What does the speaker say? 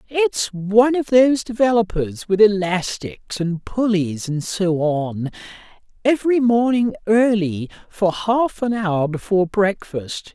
It's one of those developers with elastics and pulleys and so on. Every morning early for half an hour before breakfast,